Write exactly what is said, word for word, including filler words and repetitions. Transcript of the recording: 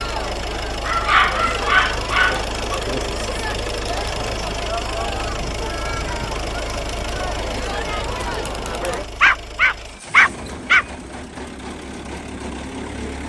(no speech)